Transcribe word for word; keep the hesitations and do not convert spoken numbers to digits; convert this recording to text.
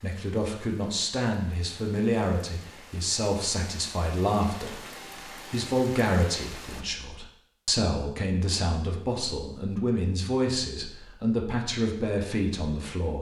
Nekhludoff could not stand his familiarity, his self-satisfied laughter, his vulgarity, in short. Cell came the sound of bustle and women's voices, and the patter of bare feet on the floor.